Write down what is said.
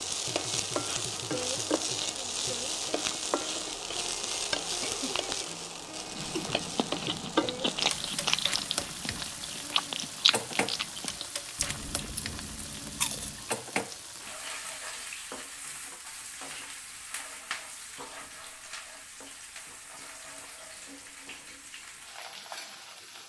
(no speech)